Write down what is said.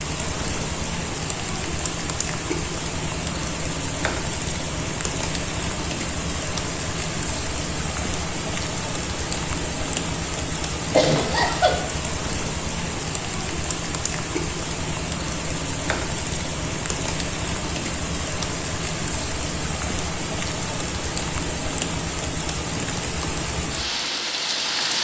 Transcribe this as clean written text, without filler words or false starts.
(no speech)